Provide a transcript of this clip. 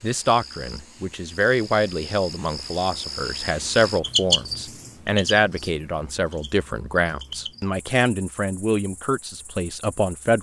This doctrine, which is very widely held among philosophers, has several forms, and is advocated on several different grounds. In my Camden friend William Kurtz's place up on Federal